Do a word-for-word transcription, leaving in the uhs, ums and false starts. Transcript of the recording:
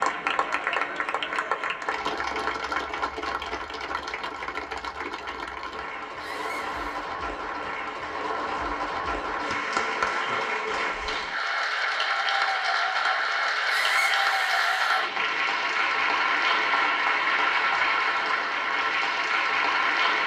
(no speech)